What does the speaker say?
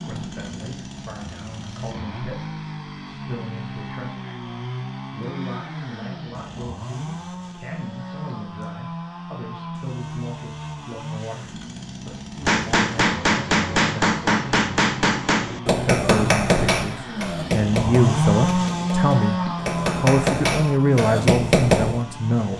What's that lake burn down? Coleman pit spilling into a trench. Low lying, light lot, low sea. Canyons, some of them are dry, others filled with tumultuous flowing water. But and you, Philip, tell me, oh, if you could only realize all the things I want to know.